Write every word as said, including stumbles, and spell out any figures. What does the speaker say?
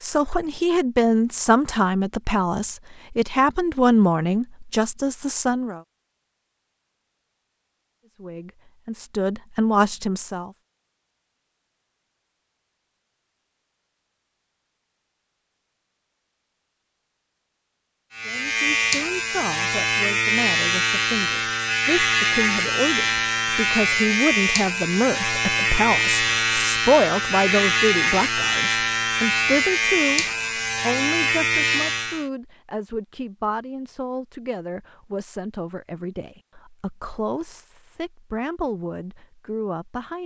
So when he had been some time at the palace, it happened one morning, just as the sun rose, he took his wig and stood and washed himself. Then he soon saw what was the matter with the finger. This the king had ordered, because he wouldn't have the mirth at the palace spoilt by those dirty blackguards, and thither too only just as much food as would keep body and soul together was sent over every day. A close thick bramble wood grew up behind